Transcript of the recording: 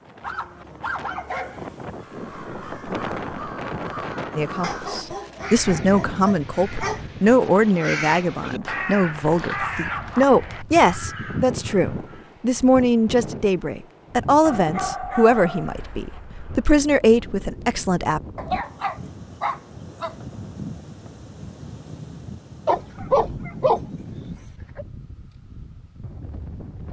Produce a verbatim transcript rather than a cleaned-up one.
The accomplice. This was no common culprit, no ordinary vagabond, no vulgar thief. No, yes, that's true. This morning, just at daybreak, at all events, whoever he might be, the prisoner ate with an excellent appetite.